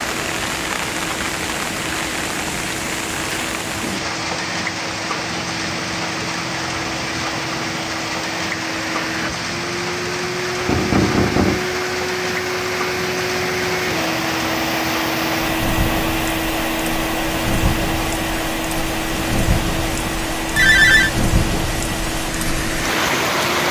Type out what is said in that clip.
(no speech)